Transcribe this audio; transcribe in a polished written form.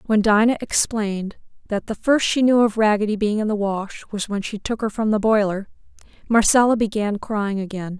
when Dinah explained that the first she knew of Raggedy being in the wash was when she took her from the boiler, Marcella began crying again.